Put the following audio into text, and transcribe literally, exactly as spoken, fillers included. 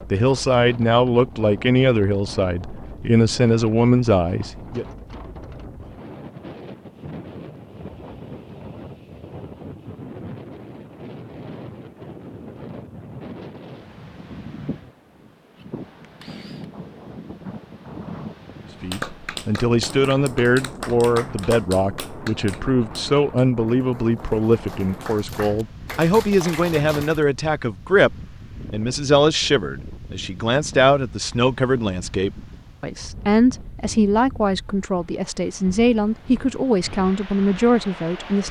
The hillside now looked like any other hillside, innocent as a woman's eyes. Yet until he stood on the bared floor of the bedrock, which had proved so unbelievably prolific in coarse gold. I hope he isn't going to have another attack of grip. And Missus Ellis shivered as she glanced out at the snow-covered landscape. And, as he likewise controlled the estates in Zeeland, he could always count upon a majority vote in the